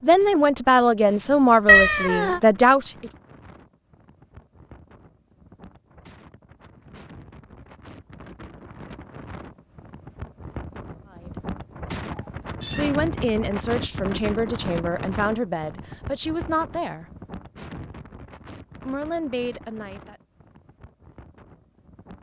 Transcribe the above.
Then they went to battle again so marvelously that doubt So he went in and searched from chamber to chamber and found her bed, but she was not there. Merlin bade a knight that